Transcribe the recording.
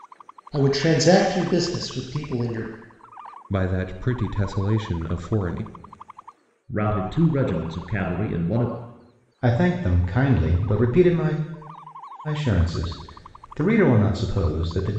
I would transact your business with people in your... By that pretty tessellation of forany. Routed 2 regiments of cavalry in one of... I thanked them kindly, but repeated my assurances. The reader will not suppose that the